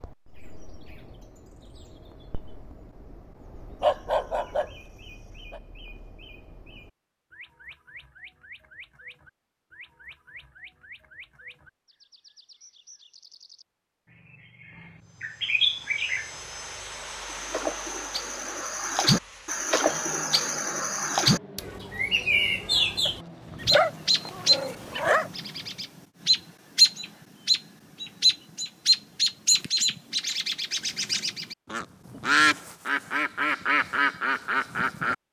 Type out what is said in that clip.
(no speech)